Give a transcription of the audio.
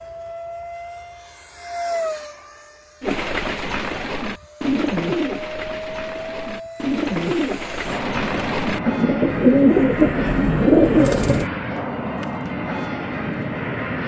(no speech)